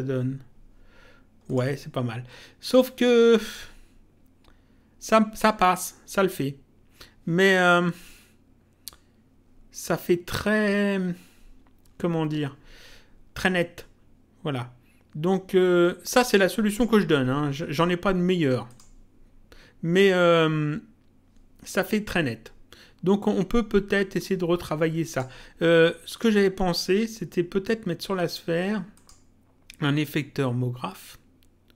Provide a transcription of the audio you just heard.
Ça donne. Ouais, c'est pas mal. Sauf que ça passe, ça le fait. Mais ça fait très, comment dire, très net. Voilà. Donc ça, c'est la solution que je donne. Hein. J'en ai pas de meilleure. Mais ça fait très net. Donc on peut peut-être essayer de retravailler ça. Ce que j'avais pensé, c'était peut-être mettre sur la sphère un effecteur MoGraph.